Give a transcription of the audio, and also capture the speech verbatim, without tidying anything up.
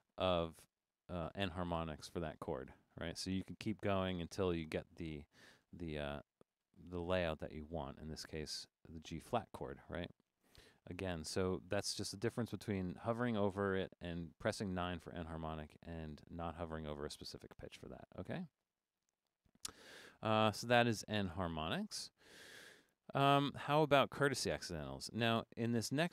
of uh, enharmonics for that chord, right? So you can keep going until you get the the uh, the layout that you want. In this case, the G flat chord, right? Again, so that's just the difference between hovering over it and pressing nine for enharmonic and not hovering over a specific pitch for that, okay? Uh, so that is enharmonics. Um, how about courtesy accidentals? Now, in this next